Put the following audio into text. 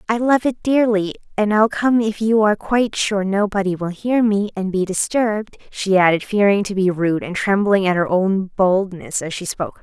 I love it dearly, and I'll come if you are quite sure nobody will hear me and be disturbed," she added, fearing to be rude and trembling at her own boldness as she spoke.